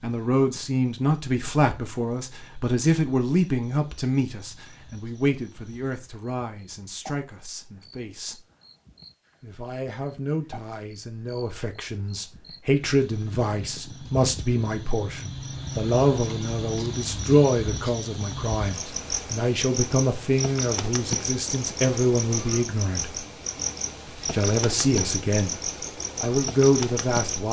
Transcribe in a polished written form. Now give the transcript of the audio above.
and the road seemed not to be flat before us, but as if it were leaping up to meet us, and we waited for the earth to rise and strike us in the face. If I have no ties and no affections, hatred and vice must be my portion. The love of another will destroy the cause of my crimes, and I shall become a thing of whose existence everyone will be ignorant. Shall ever see us again. I will go to the vast